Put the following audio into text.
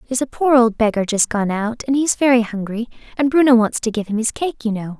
There's a poor old beggar just gone out, and he's very hungry, and Bruno wants to give him his cake, you know.